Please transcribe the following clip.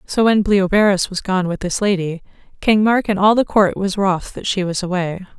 So when Bleoberis was gone with this lady, King Mark and all the court was wroth that she was away.